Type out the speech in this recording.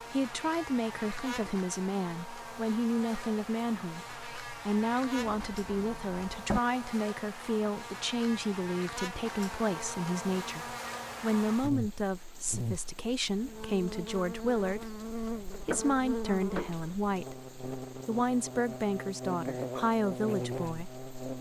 He had tried to make her think of him as a man, when he knew nothing of manhood, and now he wanted to be with her and to try to make her feel the change he believed had taken place in his nature. When the moment of sophistication came to George Willard, his mind turned to Helen White, the Winesburg banker's daughter, Ohio village boy,